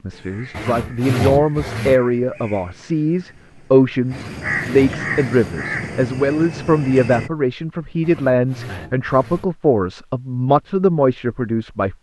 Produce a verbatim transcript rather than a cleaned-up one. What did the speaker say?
atmospheres, like the enormous area of our seas, oceans, lakes and rivers, as well as from the evaporation from heated lands and tropical forests of much of the moisture produced by